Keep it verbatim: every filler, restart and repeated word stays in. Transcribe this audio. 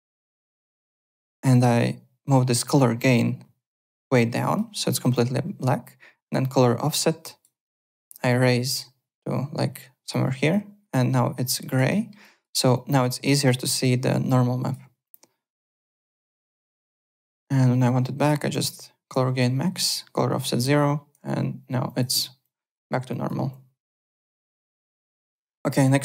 and I move this color gain way down, so it's completely black. And then color offset, I raise to like somewhere here, and now it's gray. So now it's easier to see the normal map. And when I want it back, I just color gain max, color offset zero, and now it's back to normal. Okay, next.